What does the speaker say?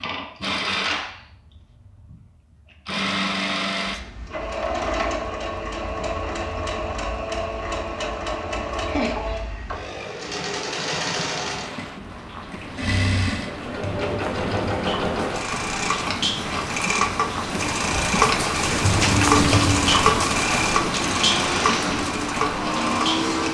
(no speech)